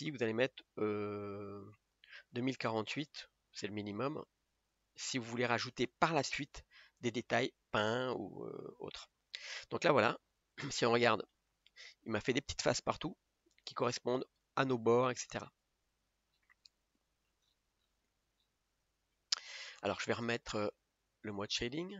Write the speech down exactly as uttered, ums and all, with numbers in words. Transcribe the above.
Ici, vous allez mettre euh, deux mille quarante-huit, c'est le minimum. Si vous voulez rajouter par la suite des détails peints ou euh, autres. Donc là, voilà, si on regarde, il m'a fait des petites faces partout qui correspondent à nos bords, et cetera. Alors, je vais remettre le mode shading.